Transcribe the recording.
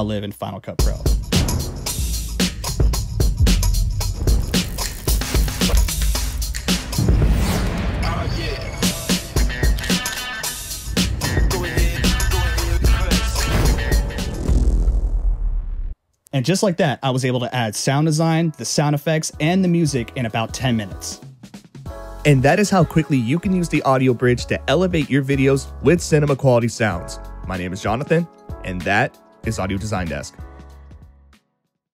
live in Final Cut Pro. And just like that, I was able to add sound design, the sound effects, and the music in about 10 minutes. And that is how quickly you can use the Audio Bridge to elevate your videos with cinema quality sounds. My name is Jonathan, and that is Audio Design Desk.